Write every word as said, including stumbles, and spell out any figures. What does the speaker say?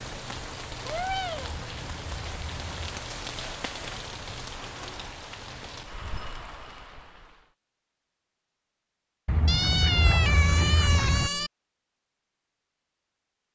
(no speech)